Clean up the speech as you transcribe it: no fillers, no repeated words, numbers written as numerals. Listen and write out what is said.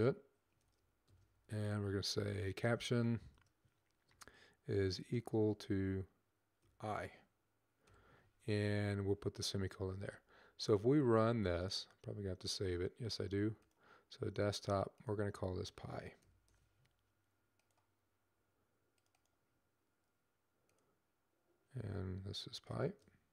it. And we're going to say caption is equal to I. And we'll put the semicolon there. So if we run this, probably going to have to save it. Yes, I do. So desktop, we're going to call this pi. And this is pi.